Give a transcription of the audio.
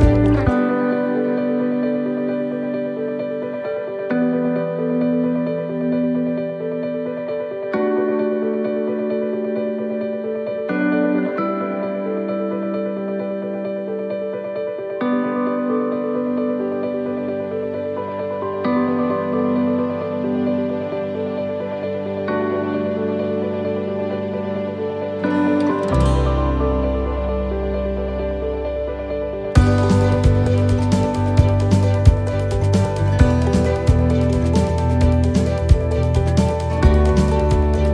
(no speech)